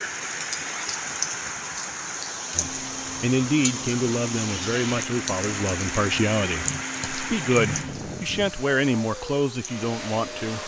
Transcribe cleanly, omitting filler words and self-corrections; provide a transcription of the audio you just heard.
and indeed came to love them with very much of a father's love and partiality. Be good. You shan't wear any more clothes if you don't want to.